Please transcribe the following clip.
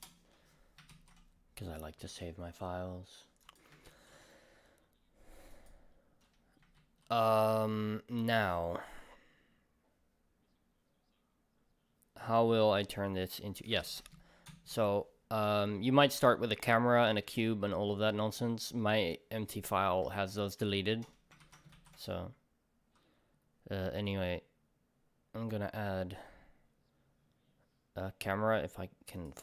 because I like to save my files. Now, how will I turn this into, yes, so you might start with a camera and a cube and all of that nonsense. My empty file has those deleted, so anyway, I'm gonna add a camera if I can